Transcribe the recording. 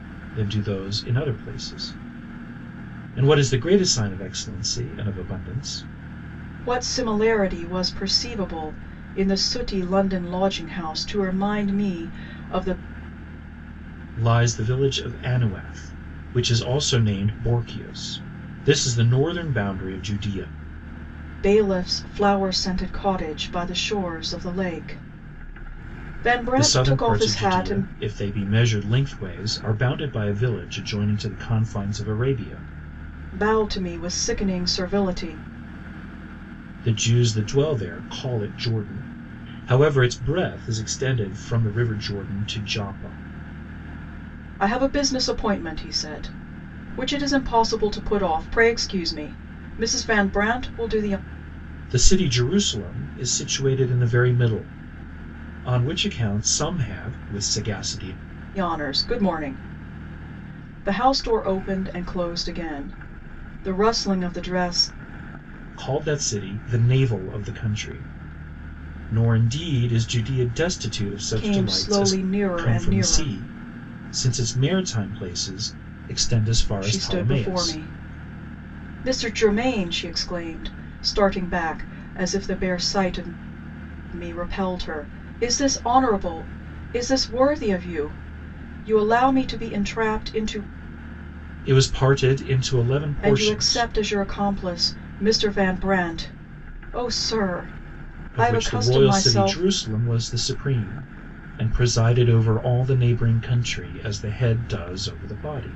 than do those in other places. And what is the greatest sign of excellency and of abundance? What similarity was perceivable in the sooty London lodging-house to remind me of the... lies the village of Anuath, which is also named Borchios. This is the northern boundary of Judea. Bailiff's flower-scented cottage by the shores of the lake. Van Brandt took off his hat and... if they be measured lengthways, are bounded by a village adjoining to the confines of Arabia. Bowed to me with sickening servility. The Jews that dwell there call it Jordan. However, its breadth is extended from the river Jordan to Joppa. I have a business appointment, he said, which it is impossible to put off. Pray excuse me. Mrs. Van Brandt will do the... The city Jerusalem is situated in the very middle, on which account some have, with sagacity, the honors. Good morning. The house door opened and closed again. The rustling of the dress called that city the navel of the country. Nor indeed is Judea destitute of such delights as come from the sea, since its maritime places extend as far as Ptolemais. She stood before me. Mr. Germain, she exclaimed, starting back as if the bare sight of me repelled her. Is this honorable? Is this worthy of you? You allow me to be entrapped into... It was parted into 11 portions. And you accept as your accomplice Mr. Van Brandt. Oh, sir, I have accustomed myself... the royal city Jerusalem was the supreme, and presided over all the neighboring country as the head does over the body.